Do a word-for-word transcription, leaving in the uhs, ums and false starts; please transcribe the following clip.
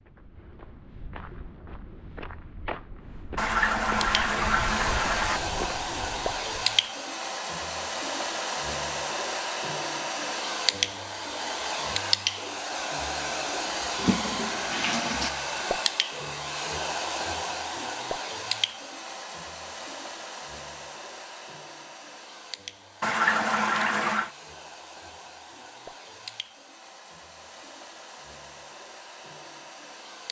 (no speech)